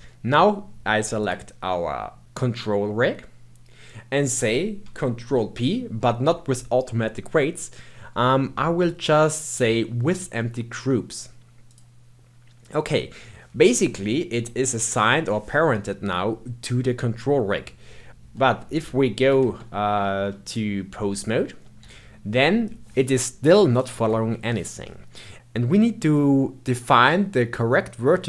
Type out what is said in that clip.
Now I select our control rig and say Control P, but not with automatic weights. I will just say with empty groups. Okay, basically it is assigned or parented now to the control rig. But if we go to pose mode, then it is still not following anything. And we need to define the correct vertices